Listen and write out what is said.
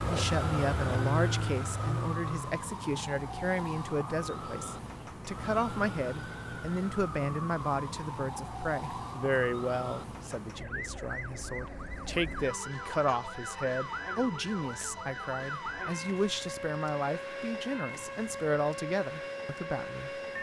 He shut me up in a large case and ordered his executioner to carry me into a desert place, to cut off my head, and then to abandon my body to the birds of prey. Very well, said the genius, drawing his sword. Take this and cut off his head. Oh, genius, I cried. As you wish to spare my life, be generous and spare it altogether. Look about me.